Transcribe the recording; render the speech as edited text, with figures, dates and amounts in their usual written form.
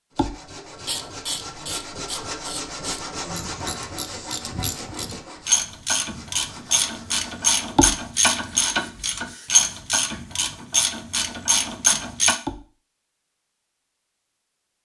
(no speech)